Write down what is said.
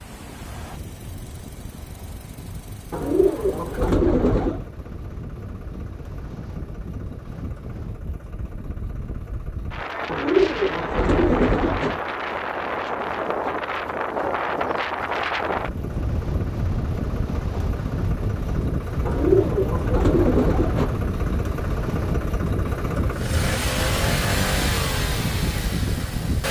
(no speech)